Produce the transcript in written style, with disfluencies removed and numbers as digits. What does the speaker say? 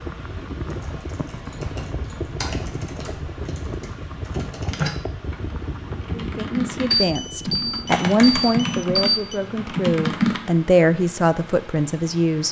Thank goodness he advanced. At one point the rails were broken through, and there he saw the footprints of his ewes.